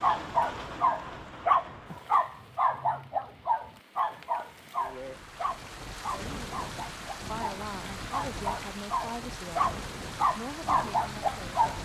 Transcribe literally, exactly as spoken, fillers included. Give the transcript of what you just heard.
By alarm, as of yet had no privacy on it, nor had they taken their place.